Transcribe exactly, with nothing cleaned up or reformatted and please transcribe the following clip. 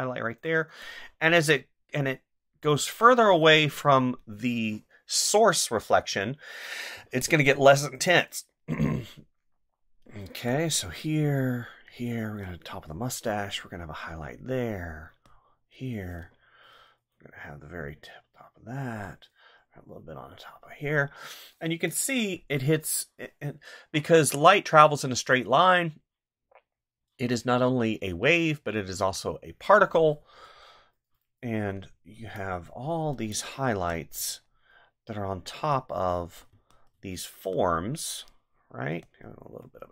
highlight right there. And as it and it goes further away from the source reflection, it's going to get less intense. Okay, so here, here, we're going to top of the mustache. We're going to have a highlight there. Here, we're going to have the very tip top of that. A little bit on the top of here. And you can see it hits, it, it, because light travels in a straight line, it is not only a wave, but it is also a particle. And you have all these highlights that are on top of these forms, right? A little bit of